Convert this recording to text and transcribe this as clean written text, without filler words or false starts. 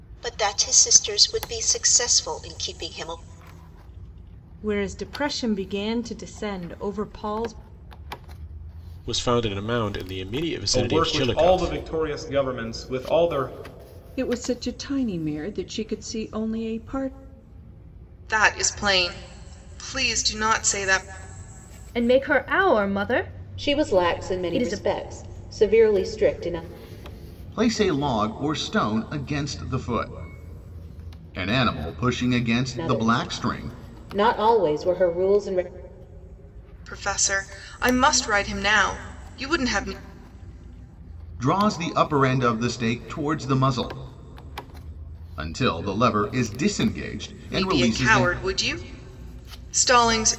but that his sisters would be successful in keeping him away. Whereas depression began to descend over Paul's was found in a mound in the immediate vicinity of Chillicothe. With all the victorious governments, with all their... It was such a tiny mirror that she could see only a part. That is plain. Please do not say that. And make her our mother. She was lax in many respects, severely strict enough. Place a log or stone against the foot. An animal pushing against the black string. Not always were her rules and... Professor, I must ride him now. You wouldn't have me... Draws the upper end of the stake towards the muzzle until the lever is disengaged and releases... Be a coward, would you? Stallings,